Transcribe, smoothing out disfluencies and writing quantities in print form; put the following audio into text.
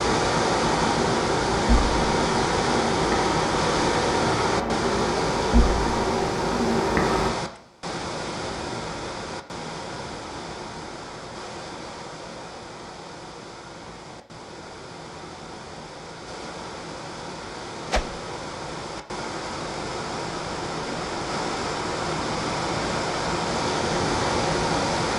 (no speech)